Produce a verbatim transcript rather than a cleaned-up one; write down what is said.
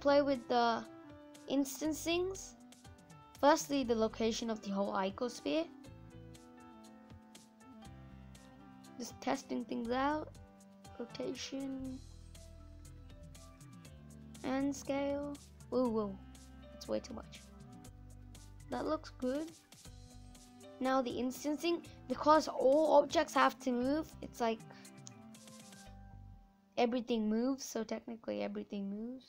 play with the instancings. Firstly, the location of the whole icosphere. Just testing things out. Rotation and scale. Whoa, whoa, that's way too much. That looks good. Now the instancing, because all objects have to move, it's like everything moves, so technically everything moves.